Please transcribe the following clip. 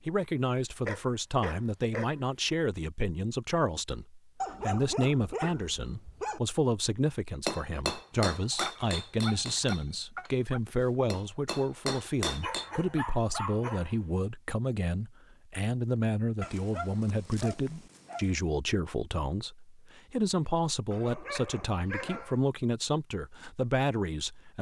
He recognized for the first time that they might not share the opinions of Charleston, and this name of Anderson was full of significance for him. Jarvis, Ike, and Mrs. Simmons gave him farewells which were full of feeling. Could it be possible that he would come again, and in the manner that the old woman had predicted? Usual cheerful tones. It is impossible at such a time to keep from looking at Sumter, the batteries,